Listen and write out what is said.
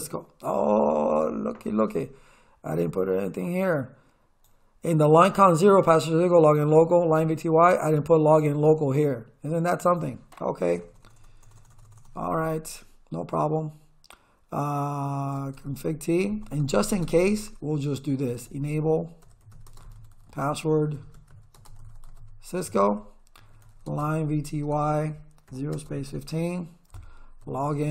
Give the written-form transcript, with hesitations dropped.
Let's go. Oh, looky. I didn't put anything here. In the line count 0, password equal login local, line VTY, I didn't put login local here. Isn't that something? Okay. All right. No problem. Config T. And just in case, we'll just do this. Enable password Cisco, line VTY, 0 space 15, login.